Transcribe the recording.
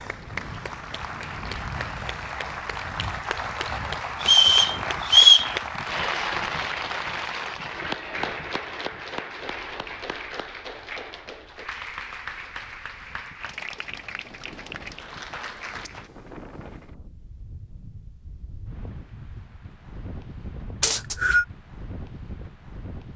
(no speech)